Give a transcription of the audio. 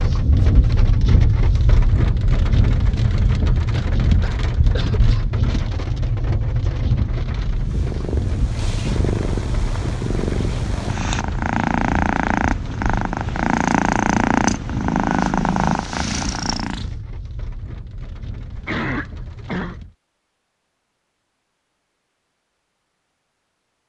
(no speech)